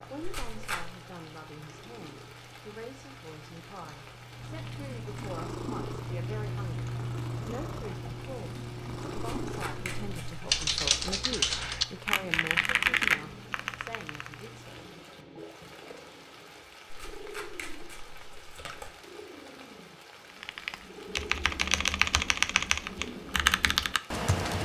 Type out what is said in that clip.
When the bondsman had done rubbing his hands, he raised his voice and cried, "Set food before us at once, we are very hungry." No food before. The bondsman pretended to help himself from the goose and carry a morsel to his mouth, saying as he did so,